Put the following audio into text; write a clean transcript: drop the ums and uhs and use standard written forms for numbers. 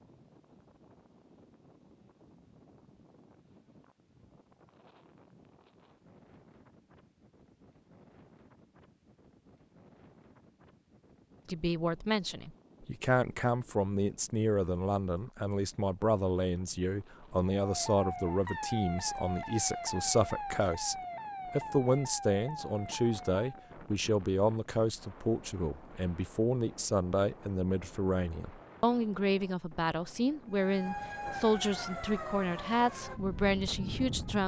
To be worth mentioning. You can't come from it's nearer than London, unless my brother lands you on the other side of the River Thames on the Essex or Suffolk coast. If the wind stands on Tuesday, we shall be on the coast of Portugal, and before next Sunday in the Mediterranean. Long engraving of a battle scene, wherein soldiers in three-cornered hats were brandishing huge drums